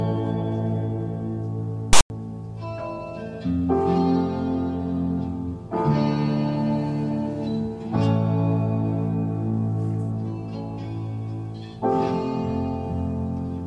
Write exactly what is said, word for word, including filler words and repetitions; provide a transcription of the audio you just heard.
(no speech)